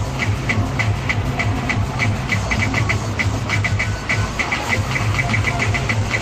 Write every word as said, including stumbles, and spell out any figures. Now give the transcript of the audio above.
(no speech)